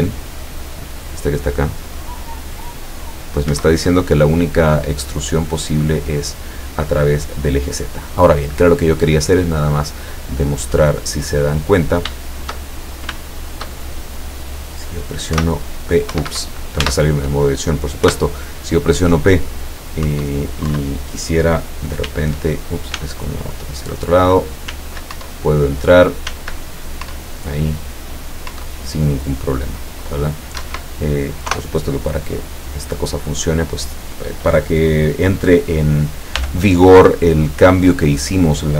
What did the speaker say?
esta que está acá, pues me está diciendo que la única extrusión posible es a través del eje Z. Ahora bien, claro, lo que yo quería hacer es nada más demostrar, si se dan cuenta, si yo presiono P, tengo que salirme de modo de edición, por supuesto. Si yo presiono P y quisiera de repente, es como hacia el otro lado, puedo entrar ahí sin ningún problema, ¿verdad? Por supuesto que para que esta cosa funcione, pues para que entre en vigor el cambio que hicimos